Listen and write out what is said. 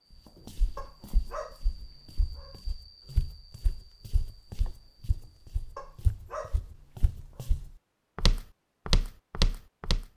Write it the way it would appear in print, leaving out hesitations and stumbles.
(no speech)